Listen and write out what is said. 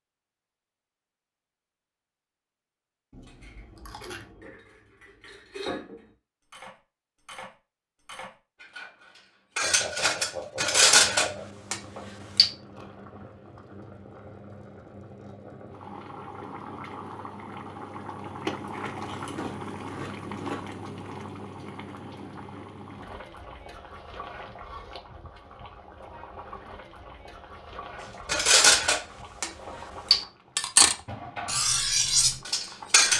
(no speech)